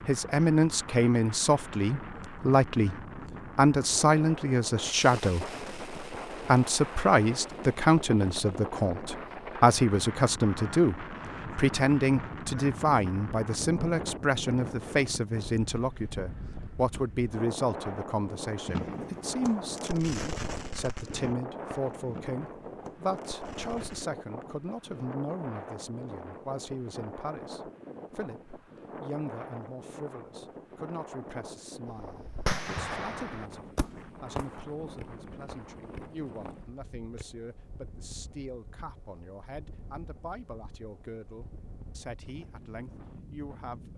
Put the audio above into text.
His Eminence came in softly, lightly, and as silently as a shadow, and surprised the countenance of the Comte, as he was accustomed to do, pretending to divine by the simple expression of the face of his interlocutor what would be the result of the conversation. "It seems to me," said the timid, thoughtful king, "that Charles II could not have known of this million whilst he was in Paris. Philip, younger and more frivolous, could not repress a smile. It flattered me as an applause of his pleasantry. You want nothing, monsieur, but the steel cap on your head and the Bible at your girdle," said he at length. "You have